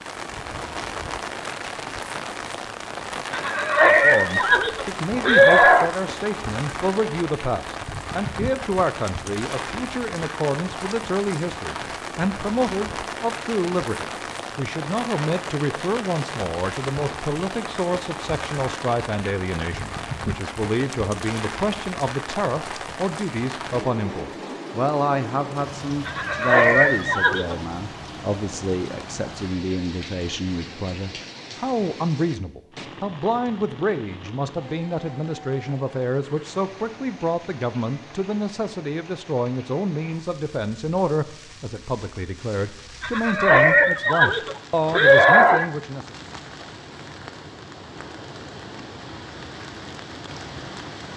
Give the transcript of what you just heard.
It may be hoped that our statesmen will review the past and give to our country a future in accordance with its early history and promotive of true liberty. We should not omit to refer once more to the most prolific source of sectional strife and alienation, which is believed to have been the question of the tariff or duties upon imports. Well, I have had some today already, said the old man, obviously accepting the invitation with pleasure. How unreasonable, how blind with rage must have been that administration of affairs which so quickly brought the government to the necessity of destroying its own means of defense in order, as it publicly declared, to maintain its life. Oh, there was nothing which necessary.